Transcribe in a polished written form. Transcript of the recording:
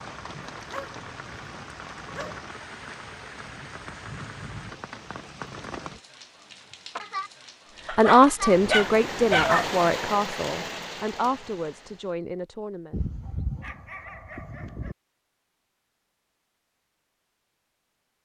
and asked him to a great dinner at Warwick Castle, and afterwards to join in a tournament.